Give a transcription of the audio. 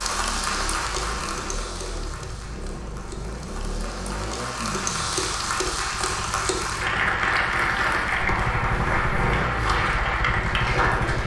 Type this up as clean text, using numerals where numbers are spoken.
(no speech)